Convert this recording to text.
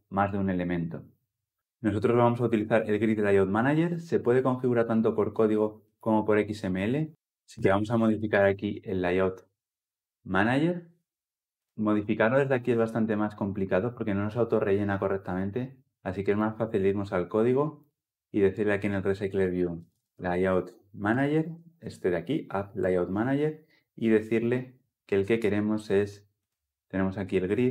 más de un elemento. Nosotros vamos a utilizar el Grid Layout Manager. Se puede configurar tanto por código como por XML. Así que vamos a modificar aquí el Layout Manager. Modificarlo desde aquí es bastante más complicado porque no nos autorrellena correctamente. Así que es más fácil irnos al código y decirle aquí en el Recycler View Layout Manager, este de aquí, Add Layout Manager, y decirle que el que queremos es, tenemos aquí el grid,